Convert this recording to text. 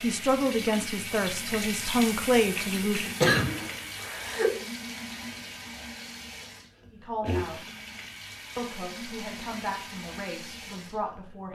He struggled against his thirst till his tongue clave to the roof. He called out. Ilko, who had come back from the race, was brought before him.